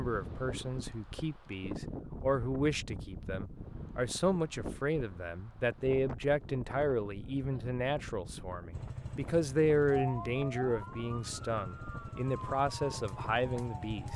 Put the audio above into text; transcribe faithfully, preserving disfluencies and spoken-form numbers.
number of persons who keep bees, or who wish to keep them, are so much afraid of them that they object entirely even to natural swarming, because they are in danger of being stung in the process of hiving the bees.